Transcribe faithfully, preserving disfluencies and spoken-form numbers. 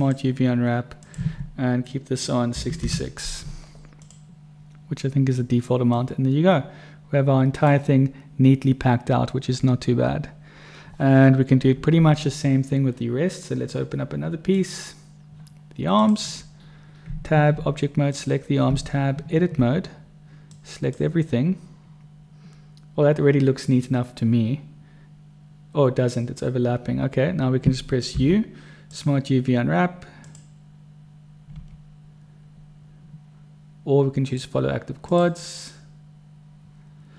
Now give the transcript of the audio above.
Smart U V unwrap, and keep this on sixty-six, which I think is the default amount. And there you go. We have our entire thing neatly packed out, which is not too bad. And we can do pretty much the same thing with the rest. So let's open up another piece, the arms, tab, object mode, select the arms tab, edit mode, select everything. Well, that already looks neat enough to me. Oh, it doesn't, it's overlapping. Okay, now we can just press U, Smart U V unwrap, or we can choose follow active quads.